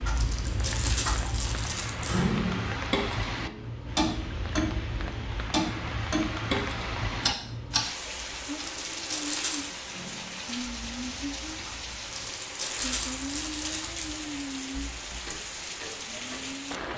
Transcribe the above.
(no speech)